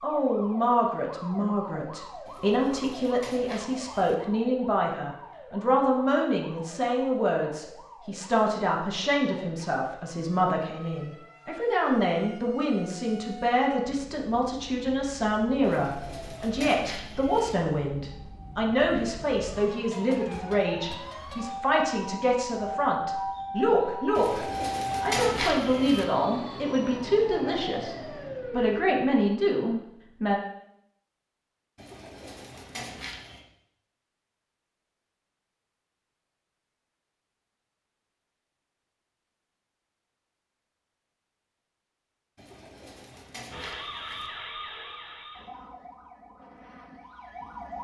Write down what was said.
"Oh, Margaret, Margaret!" Inarticulately as he spoke, kneeling by her, and rather moaning than saying the words, he started up, ashamed of himself, as his mother came in. Every now and then the wind seemed to bear the distant multitudinous sound nearer, and yet there was no wind. I know his face, though he is livid with rage. He's fighting to get to the front. "Look, look!" "I don't quite believe it all. It would be too delicious. But a great many do."